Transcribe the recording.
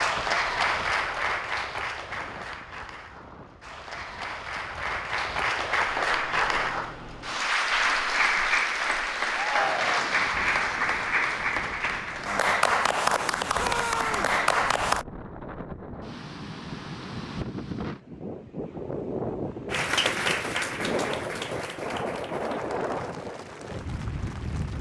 (no speech)